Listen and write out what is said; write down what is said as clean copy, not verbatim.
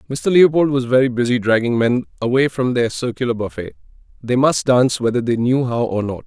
Mr. Leopold was very busy dragging men away from their circular buffet. They must dance whether they knew how or not.